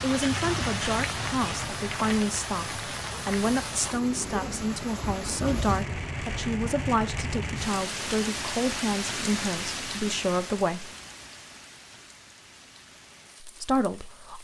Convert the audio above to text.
It was in front of a dark house that they finally stopped, and went up the stone steps into a hall so dark that she was obliged to take the child's dirty, cold hands in hers to be sure of the way. Startled,